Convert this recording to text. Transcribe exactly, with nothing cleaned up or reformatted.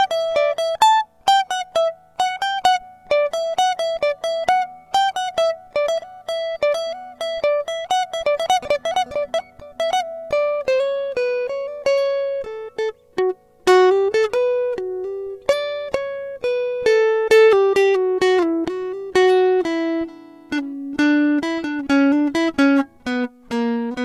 (no speech)